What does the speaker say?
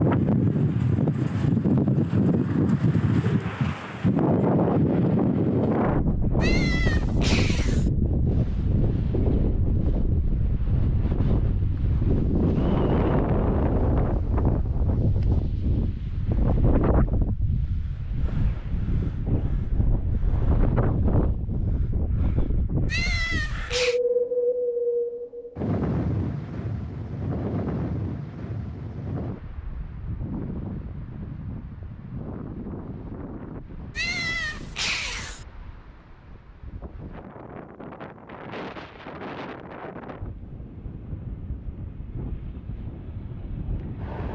(no speech)